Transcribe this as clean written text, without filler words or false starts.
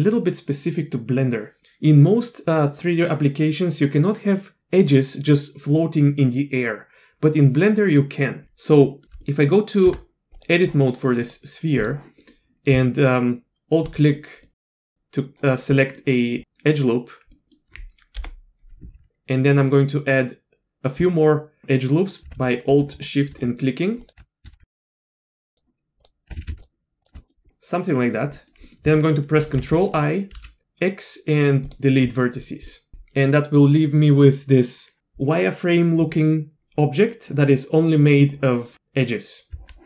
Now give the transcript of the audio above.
a little bit specific to Blender. In most 3D applications, you cannot have edges just floating in the air, but in Blender you can. So if I go to edit mode for this sphere and alt click to select a edge loop, and then I'm going to add a few more edge loops by alt shift and clicking, something like that. Then I'm going to press Ctrl I, X, and delete vertices. And that will leave me with this wireframe looking object that is only made of edges.